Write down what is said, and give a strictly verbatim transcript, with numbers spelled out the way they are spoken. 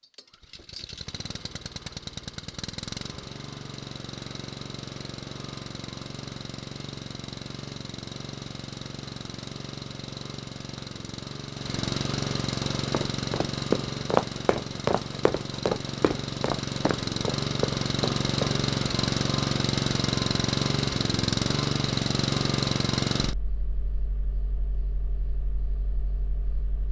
(no speech)